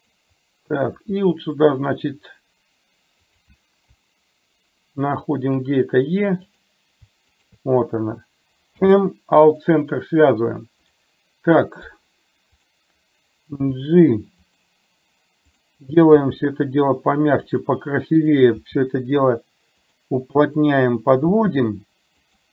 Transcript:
Так, и вот сюда, значит, находим, где это Е. Вот она. М, Alt-центр связываем. Так, G. Делаем все это дело помягче, покрасивее. Все это дело уплотняем, подводим.